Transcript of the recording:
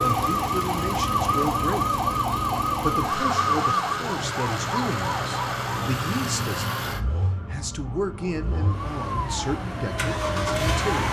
and weak little nations grow great. But the push or the force that is doing this, the yeast as it has to work in and on certain decorations and materials.